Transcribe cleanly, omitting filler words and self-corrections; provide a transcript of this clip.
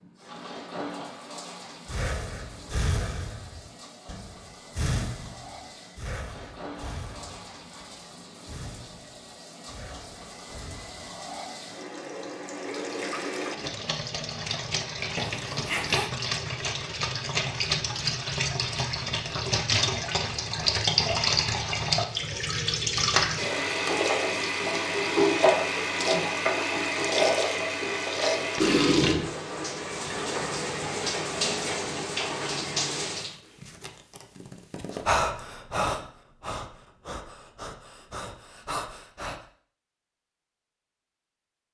(no speech)